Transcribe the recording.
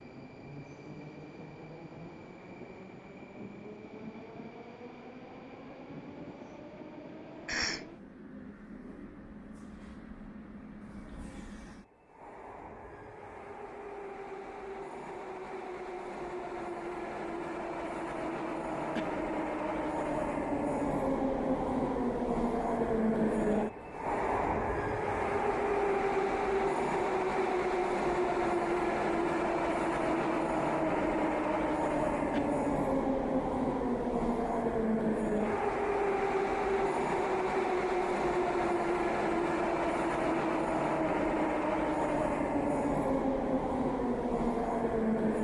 (no speech)